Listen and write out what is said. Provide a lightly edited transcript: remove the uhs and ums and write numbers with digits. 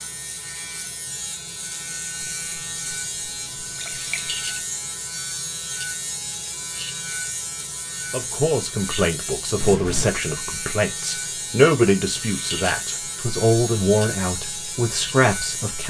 Of course complaint books are for the reception of complaints. Nobody disputes that. It was old and worn out, with scraps of